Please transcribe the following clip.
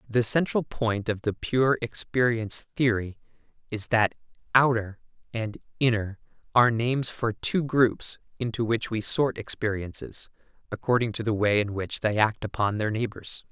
The central point of the pure experience theory is that outer and inner are names for two groups into which we sort experiences, according to the way in which they act upon their neighbors.